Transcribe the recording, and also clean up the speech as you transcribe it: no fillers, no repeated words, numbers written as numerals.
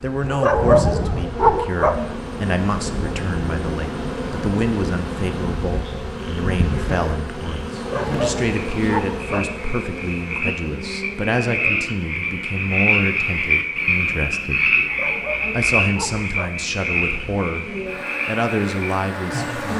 There were no horses to be procured, and I must return by the lake. But the wind was unfavorable, and the rain fell in torrents. The magistrate appeared at first perfectly incredulous, but as I continued, he became more attentive and interested. I saw him sometimes shudder with horror, at others a lively surprise.